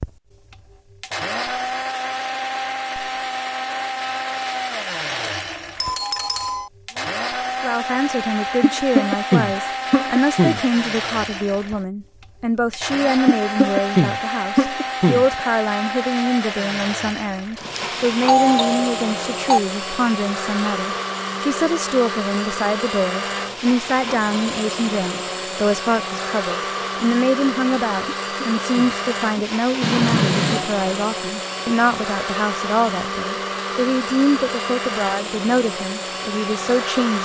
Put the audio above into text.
Ralph answered him with good cheer and likewise, and thus they came to the cot of the old woman, and both she and the maiden were without the house, the old carline hithering and dithering on some errand, with maiden leaning against a tree with pondering some matter. She set a stool for him beside the door, and he sat down and ate and drank, though his heart was troubled, and the maiden hung about, and seemed to find it no easy matter to keep her eyes off him, and not without the house at all that day, for he deemed that the folk abroad would note of him, that he was so changed